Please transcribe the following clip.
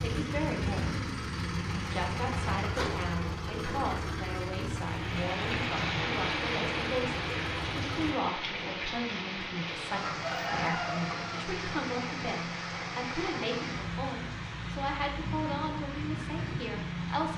It was very warm. Just outside of the town, they paused at their wayside warming up the vegetables to cool off before plunging into the excitement of the afternoon, which would tumble off the bed. I couldn't make it home, so I had to hold on till we were safe here. Else